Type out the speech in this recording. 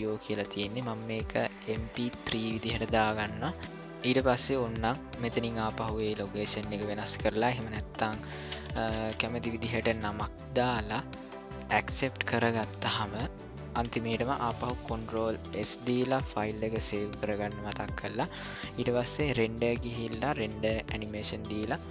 කියලා තියෙන්නේ. මම මේක mp3 විදිහට දාගන්න. ඊට පස්සේ ඕනනම් මෙතනින් ආපහු ඒ ලොකේෂන් එක වෙනස් කරලා එහෙම නැත්නම් කැමති විදිහට නමක් දාලා accept කරගත්තාම අන්තිමේටම ආපහු control s දීලා ෆයිල් එක සේව් කරගන්න මතක් කරලා ඊට පස්සේ render ගිහිල්ලා render animation දීලා